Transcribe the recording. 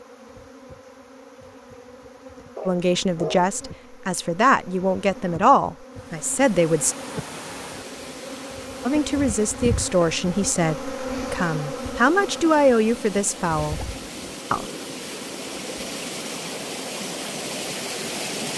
Prolongation of the jest. As for that, you won't get them at all. I said they would. Loving to resist the extortion, he said, "Come, how much do I owe you for this fowl?"